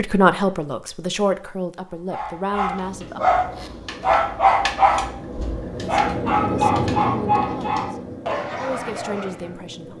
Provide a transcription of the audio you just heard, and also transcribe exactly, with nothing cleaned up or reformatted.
could not help her looks, with the short, curled upper lip, the round, massive upper... always gave strangers the impression of